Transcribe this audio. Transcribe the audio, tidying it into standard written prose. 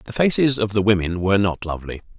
The faces of the women were not lovely.